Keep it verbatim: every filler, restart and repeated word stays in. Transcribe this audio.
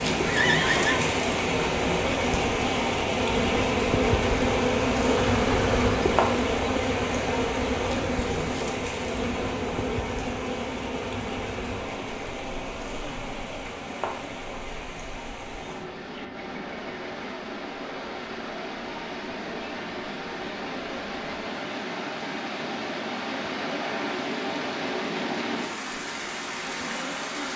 (no speech)